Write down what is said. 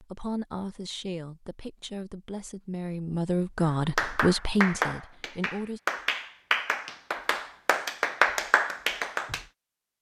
Upon Arthur's shield, the picture of the Blessed Mary, Mother of God, was painted in order